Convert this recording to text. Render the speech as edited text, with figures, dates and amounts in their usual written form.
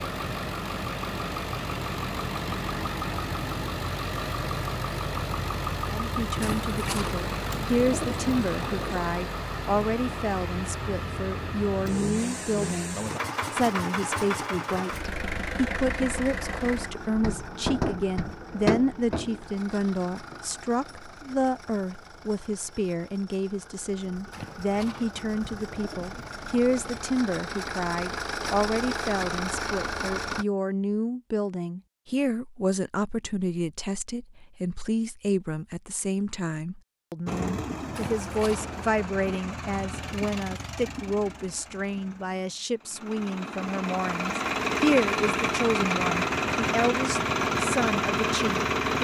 He turned to the people. "Here's the timber," he cried, "already felled and split for your new building." Suddenly his face grew bright. He put his lips close to Irma's cheek again. Then the chieftain Gundor struck the earth with his spear and gave his decision. Then he turned to the people. "Here's the timber," he cried, "already felled and split for your new building." Here was an opportunity to test it and please Abram at the same time. Old man, with his voice vibrating as when a thick rope is strained by a ship swinging from her moorings. "Here is the chosen one, the eldest son of the chief.